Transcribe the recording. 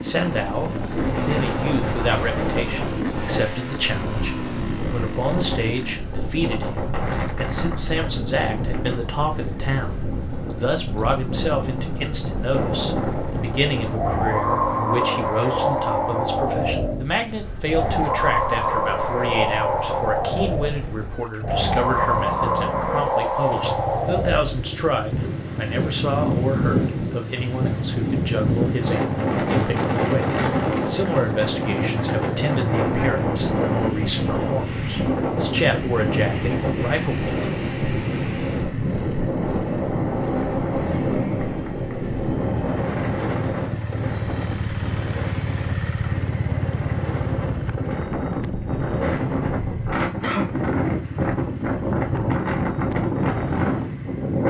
Sandow, then a youth without reputation, accepted the challenge, went upon the stage, defeated him, and since Samson's act had been the talk of the town, thus brought himself into instant notice, the beginning of a career in which he rose to the top of his profession. The Magnet failed to attract after about 48 hours, for a keen-witted reporter discovered her methods and promptly published them. Though thousands tried, I never saw or heard of anyone else who could juggle his animal and bear the weight. Similar investigations have attended the appearance of more recent performers. This chap wore a jacket, rifle pin,